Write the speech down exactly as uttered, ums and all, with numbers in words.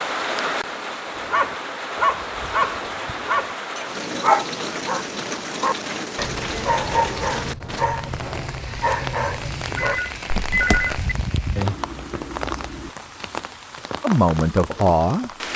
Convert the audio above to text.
A moment of awe.